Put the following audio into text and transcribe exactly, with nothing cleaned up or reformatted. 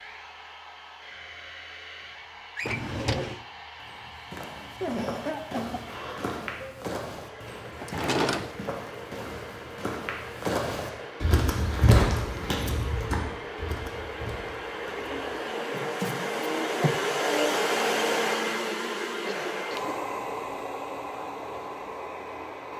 (no speech)